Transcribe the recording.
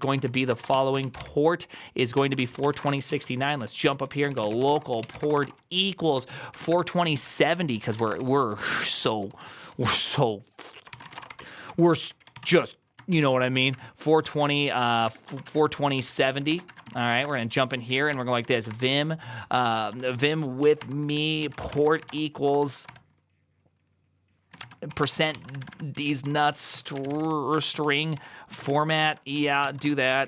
going to be the following. Port is going to be 420.69. Let's jump up here and go local. Port equals 420.70 because we're just, you know what I mean, 420.70. All right, we're going to jump in here and we're going like this. Vim with me, port equals % these nuts string format. Yeah, do that.